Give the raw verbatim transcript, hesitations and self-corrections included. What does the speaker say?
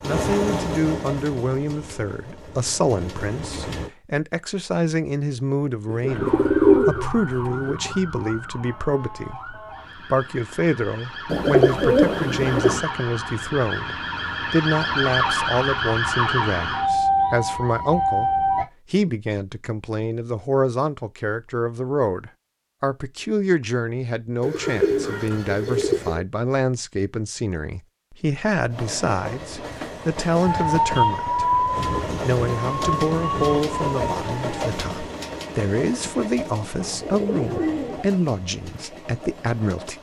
nothing to do under William the Third, a sullen prince, and exercising in his mood of reigning a prudery which he believed to be probity. Barkilphedro, when his protector James the Second was dethroned, did not lapse all at once into rags. As for my uncle, he began to complain of the horizontal character of the road. Our peculiar journey had no chance of being diversified by landscape and scenery. He had, besides, the talent of the termite, knowing how to bore a hole from the bottom to the top. There is for the office a room and lodgings at the Admiralty.